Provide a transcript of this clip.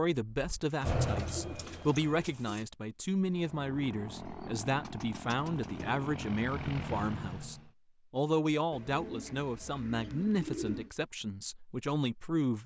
The best of appetites will be recognized by too many of my readers as that to be found at the average American farmhouse, although we all doubtless know of some magnificent exceptions which only prove